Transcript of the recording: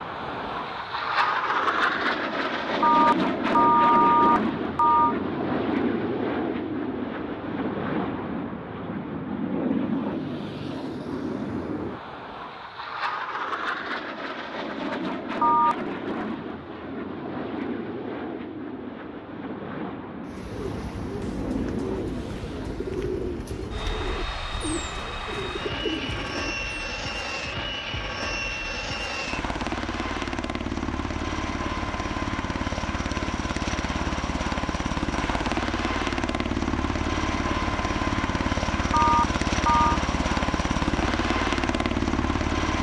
(no speech)